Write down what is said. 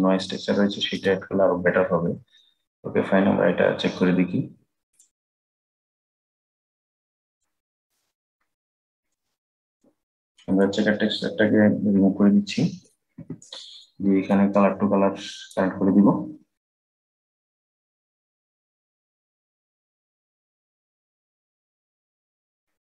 Noise texture রয়েছে সেটা add করলে আরো বেটার হবে। ওকে ফাইন, আমরা এটা চেক করে দেখি। আমরা চেকার টেক্সচারটাকে রিমুভ করে দিচ্ছি, দিয়ে এখানে কালার টু কালার কানেক্ট করে দিব।